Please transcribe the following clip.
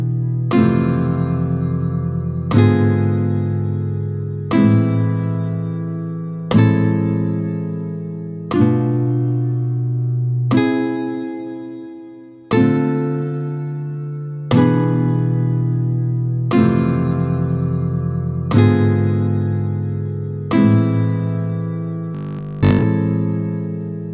(no speech)